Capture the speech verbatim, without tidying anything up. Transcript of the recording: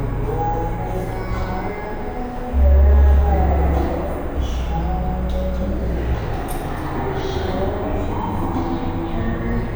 (no speech)